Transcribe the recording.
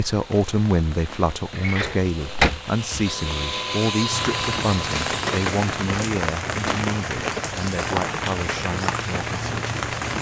bitter autumn wind they flutter almost gaily, unceasingly, all these strips of bunting, they wanton in the air, intermingled, and their bright colours shine up more conspicuous.